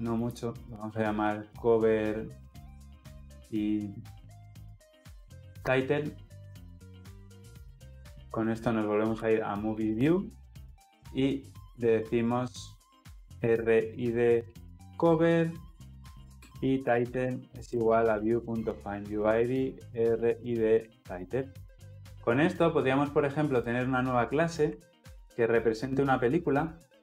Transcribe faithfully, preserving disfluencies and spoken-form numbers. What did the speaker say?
no mucho, lo vamos a llamar cover y title. Con esto nos volvemos a ir a Movie View y le decimos R I D cover y title es igual a view.findUID R I D title. Con esto podríamos, por ejemplo, tener una nueva clase que represente una película